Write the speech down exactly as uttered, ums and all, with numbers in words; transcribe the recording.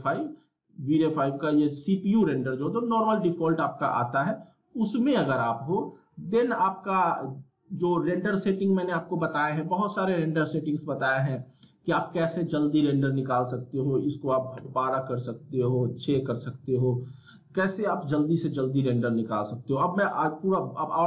Five we रे five का ये सीपीयू रेंडर जो तो नॉर्मल डिफॉल्ट आपका आता है, उसमें अगर आप हो देन आपका जो रेंडर सेटिंग मैंने आपको बताया है, बहुत सारे रेंडर सेटिंग्स बताए हैं कि आप कैसे जल्दी रेंडर निकाल सकते हो, इसको आप बारह कर सकते हो, छह कर सकते हो, कैसे आप जल्दी से जल्दी रेंडर निकाल सकते हो। अब मैं आज पूरा अब